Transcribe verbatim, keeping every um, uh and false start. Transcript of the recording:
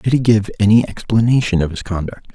Did he give any explanation of his conduct?